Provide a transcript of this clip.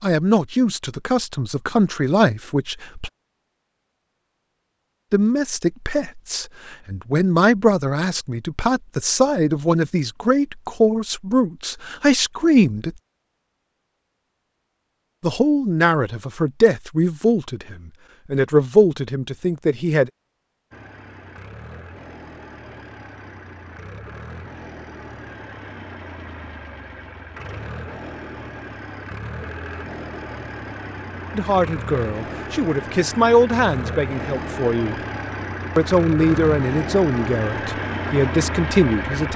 I am not used to the customs of country life, which domestic pets, and when my brother asked me to pat the side of one of these great coarse brutes, I screamed. The whole narrative of her death revolted him, and it revolted him to think that he had hearted girl. She would have kissed my old hands begging help for you. For its own leader and in its own garret, he had discontinued his attempt.